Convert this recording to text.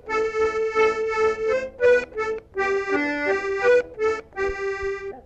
(no speech)